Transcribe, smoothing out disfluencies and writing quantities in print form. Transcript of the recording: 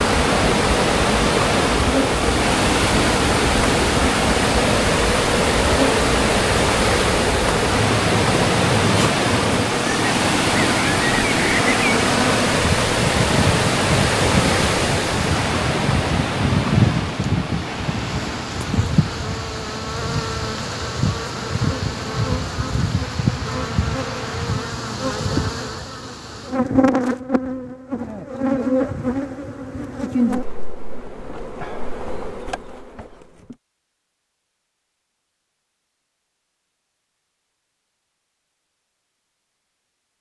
(no speech)